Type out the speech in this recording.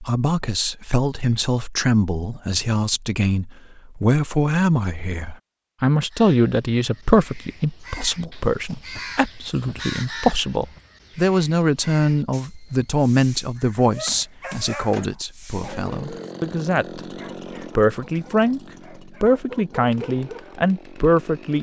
Arbaces felt himself tremble as he asked again, "Wherefore am I here?" "I must tell you that he is a perfectly impossible person. Absolutely impossible." There was no return of the torment of the voice, as he called it, poor fellow. "The Gazette. Perfectly frank, perfectly kindly, and perfectly